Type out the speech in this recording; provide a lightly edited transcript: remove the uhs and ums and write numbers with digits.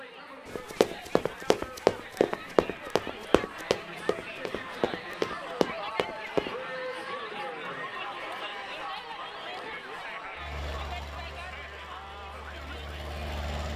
(no speech)